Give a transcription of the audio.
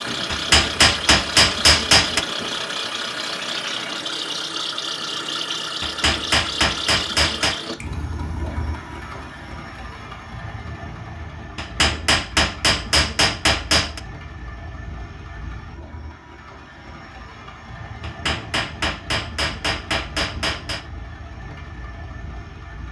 (no speech)